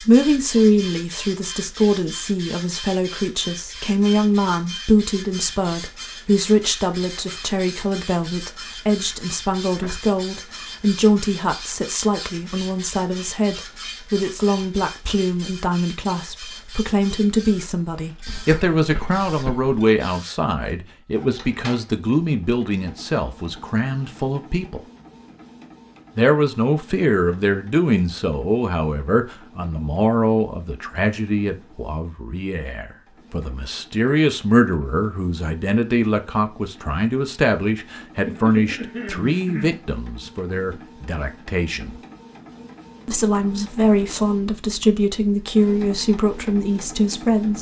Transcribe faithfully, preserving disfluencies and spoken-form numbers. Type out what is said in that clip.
Moving serenely through this discordant sea of his fellow creatures came a young man, booted and spurred, whose rich doublet of cherry-coloured velvet, edged and spangled with gold, and jaunty hat set slightly on one side of his head, with its long black plume and diamond clasp, proclaimed him to be somebody. If there was a crowd on the roadway outside, it was because the gloomy building itself was crammed full of people. There was no fear of their doing so, however, on the morrow of the tragedy at Poivrières, for the mysterious murderer whose identity Lecoq was trying to establish had furnished three victims for their delectation. Mister Lang was very fond of distributing the curios he brought from the East to his friends,